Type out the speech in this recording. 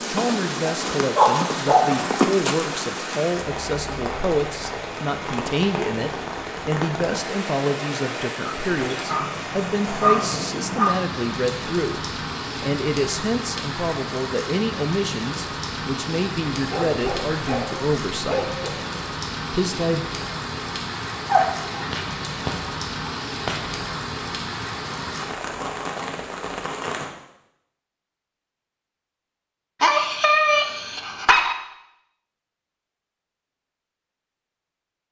Chalmers' vast collection, the full works of all accessible poets not contained in it, and the best anthologies of different periods, have been twice systematically read through, and it is hence improbable that any omissions which may be regretted are due to oversight. His